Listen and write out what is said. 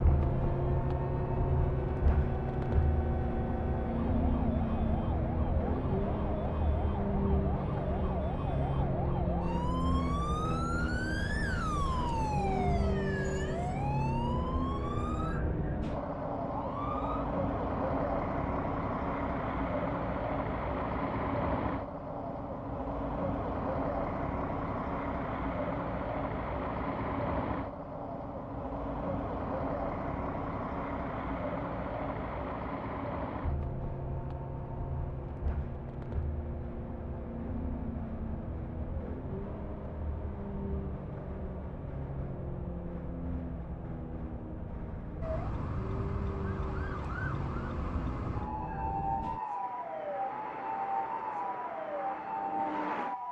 (no speech)